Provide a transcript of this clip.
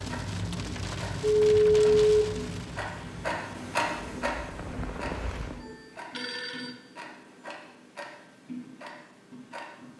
(no speech)